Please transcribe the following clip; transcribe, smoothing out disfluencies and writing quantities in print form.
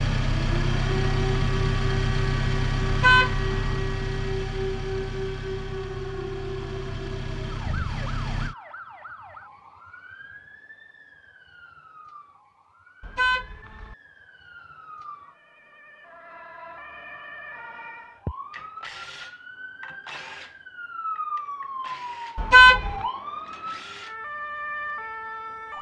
(no speech)